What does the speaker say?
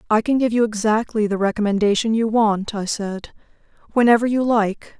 "I can give you exactly the recommendation you want," I said. "Whenever you like,